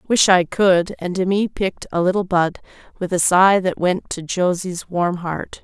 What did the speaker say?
"Wish I could," and Demi picked a little bud with a sigh that went to Josie's warm heart.